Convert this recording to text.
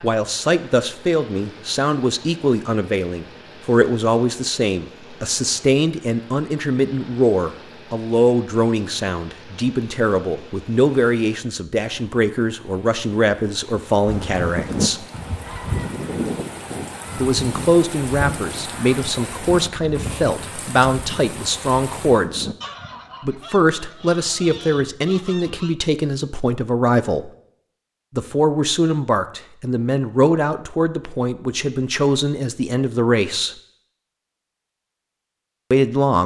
While sight thus failed me, sound was equally unavailing, for it was always the same, a sustained and unintermittent roar, a low, droning sound, deep and terrible, with no variations of dashing breakers or rushing rapids or falling cataracts. It was enclosed in wrappers, made of some coarse kind of felt, bound tight with strong cords. But first, let us see if there is anything that can be taken as a point of arrival. The four were soon embarked, and the men rowed out toward the point which had been chosen as the end of the race. Waited long,